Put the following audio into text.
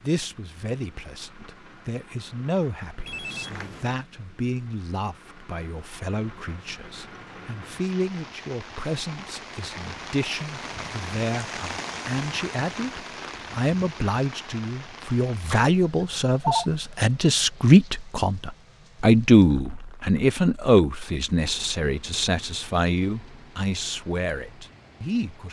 This was very pleasant. There is no happiness like that of being loved by your fellow creatures, and feeling that your presence is an addition to their comfort. And she added, I am obliged to you for your valuable services and discreet conduct. I do, and if an oath is necessary to satisfy you, I swear it. He could